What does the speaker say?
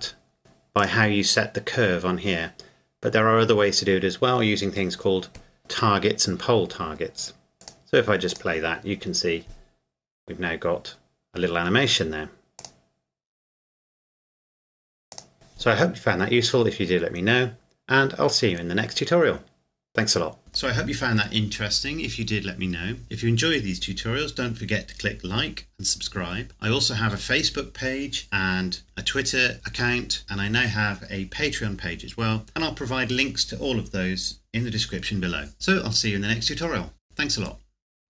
that by how you set the curve on here. But there are other ways to do it as well, using things called targets and pole targets. So if I just play that, you can see we've now got a little animation there. So I hope you found that useful. If you did, let me know, and I'll see you in the next tutorial. Thanks a lot. So I hope you found that interesting. If you did, let me know. If you enjoy these tutorials, don't forget to click like and subscribe. I also have a Facebook page and a Twitter account, and I now have a Patreon page as well, and I'll provide links to all of those in the description below. So I'll see you in the next tutorial. Thanks a lot.